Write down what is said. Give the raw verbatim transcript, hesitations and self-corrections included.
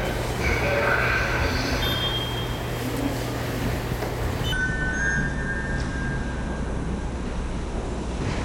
(no speech)